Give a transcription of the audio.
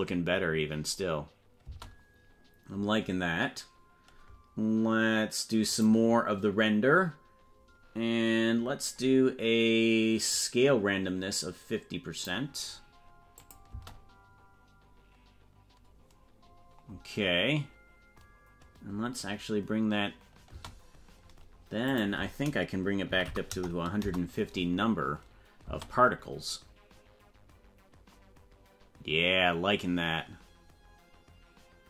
looking better even still. I'm liking that. Let's do some more of the render. And let's do a scale randomness of 50%. Okay. And let's actually bring that... Then I think I can bring it back up to 150 number of particles. Yeah, liking that.